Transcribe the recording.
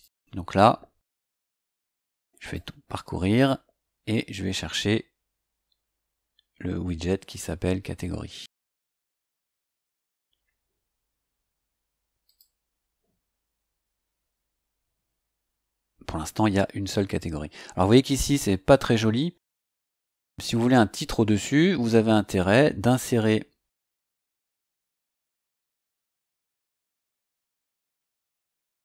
Donc là, je fais tout parcourir et je vais chercher le widget qui s'appelle catégorie. Pour l'instant, il y a une seule catégorie. Alors vous voyez qu'ici, c'est pas très joli. Si vous voulez un titre au-dessus, vous avez intérêt d'insérer